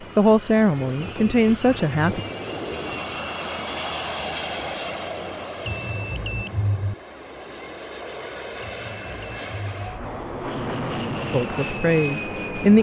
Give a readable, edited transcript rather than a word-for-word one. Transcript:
The whole ceremony contained such a happy with praise. In the